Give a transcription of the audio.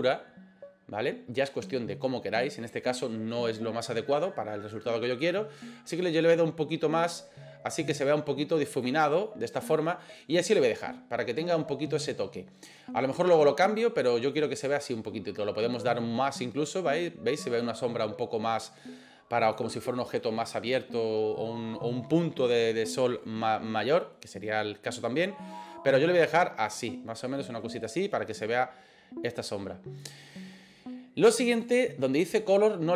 ¿vale? Ya es cuestión de cómo queráis. En este caso no es lo más adecuado para el resultado que yo quiero. Así que yo le voy a dar un poquito más, así que se vea un poquito difuminado de esta forma. Y así le voy a dejar, para que tenga un poquito ese toque. A lo mejor luego lo cambio, pero yo quiero que se vea así un poquitito. Lo podemos dar más incluso, ¿veis? Se ve una sombra un poco más, como si fuera un objeto más abierto o un punto de sol mayor, que sería el caso también. Pero yo le voy a dejar así, más o menos una cosita así, para que se vea esta sombra. Lo siguiente, donde dice color, no